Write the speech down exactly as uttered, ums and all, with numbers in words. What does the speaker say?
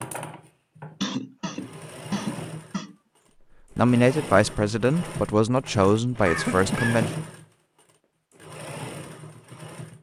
Nominated vice president, but was not chosen by its first convention.